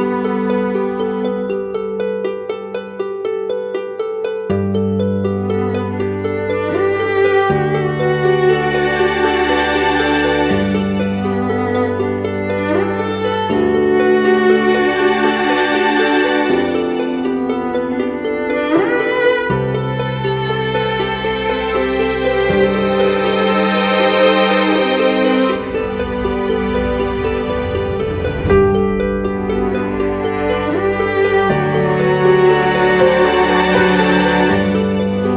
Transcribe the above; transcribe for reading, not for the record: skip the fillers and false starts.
(no speech)